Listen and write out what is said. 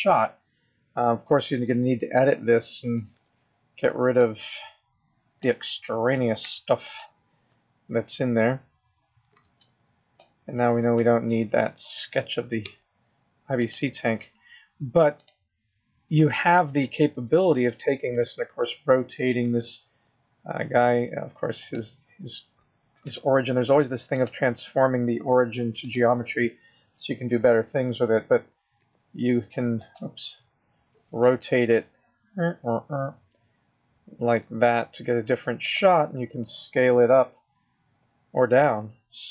shot. Of course, you're going to need to edit this and get rid of the extraneous stuff that's in there. And now we know we don't need that sketch of the IBC tank. But you have the capability of taking this and, of course, rotating this guy. Of course, his origin. There's always this thing of transforming the origin to geometry so you can do better things with it. But you can rotate it like that to get a different shot, and you can scale it up or down.